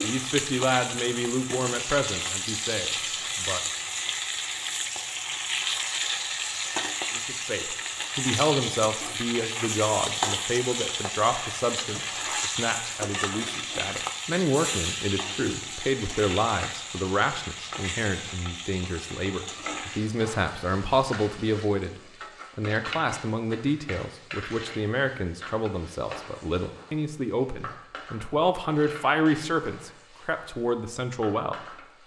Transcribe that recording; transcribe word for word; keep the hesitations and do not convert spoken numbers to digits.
These fifty lads may be lukewarm at present, as you say, but he took faith. He beheld himself to be as the god in the fable that could drop the substance to snatch at a delusive shadow. Many workmen, it is true, paid with their lives for the rashness inherent in these dangerous labors. These mishaps are impossible to be avoided, and they are classed among the details with which the Americans trouble themselves but little. Instantaneously open, and twelve hundred fiery serpents crept toward the central well.